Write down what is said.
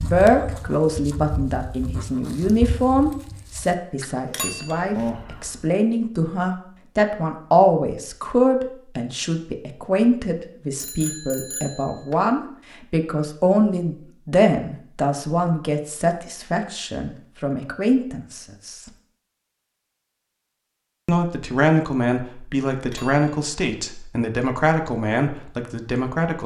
Burke, closely buttoned up in his new uniform, sat beside his wife, explaining to her that one always could and should be acquainted with people above one, because only then does one get satisfaction from acquaintances. Not the tyrannical man be like the tyrannical state, and the democratical man like the democratical